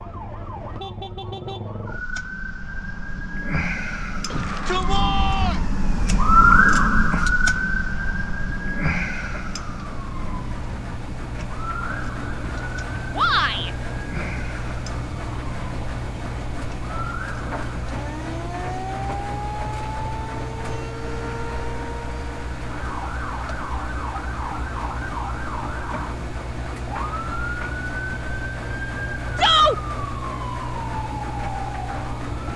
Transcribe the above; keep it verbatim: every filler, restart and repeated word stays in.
Come on! Why?